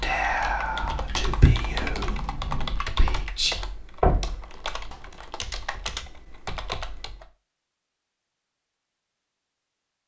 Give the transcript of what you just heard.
Dare to be you, Peach.